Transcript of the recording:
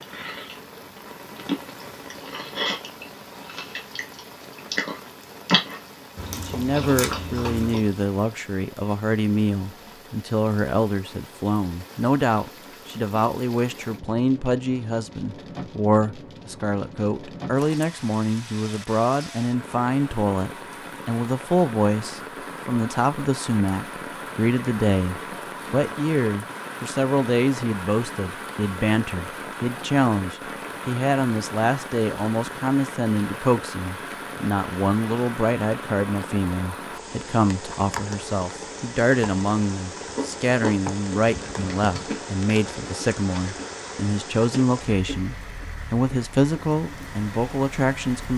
She never really knew the luxury of a hearty meal until her elders had flown. No doubt, she devoutly wished her plain, pudgy husband wore a scarlet coat. Early next morning, he was abroad and in fine toilet, and with a full voice, from the top of the sumac, greeted the day. Wet year. For several days he had boasted, he had bantered, he had challenged. He had on this last day almost condescended to coaxing. Not one little bright-eyed cardinal female had come to offer herself. He darted among them, scattering them right and left, and made for the sycamore in his chosen location, and with his physical and vocal attractions